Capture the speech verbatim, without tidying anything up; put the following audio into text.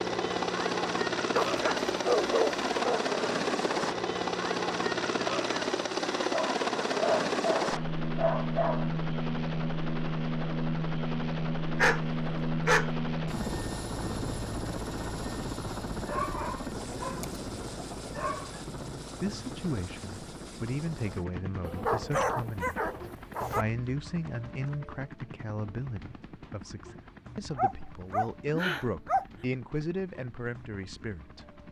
This situation would even take away the motive to such combination by inducing an impracticability of success. Of the people will ill brook the inquisitive and peremptory spirit